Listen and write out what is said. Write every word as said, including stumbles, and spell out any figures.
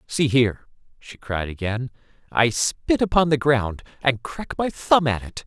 "See here," she cried again. "I spit upon the ground and crack my thumb at it.